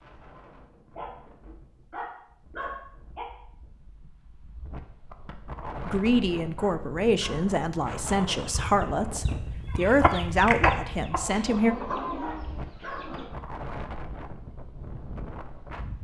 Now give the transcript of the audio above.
Greedy in corporations and licentious harlots, the Earthlings outlawed him, sent him here.